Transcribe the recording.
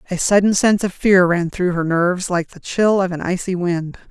A sudden sense of fear ran through her nerves like the chill of an icy wind.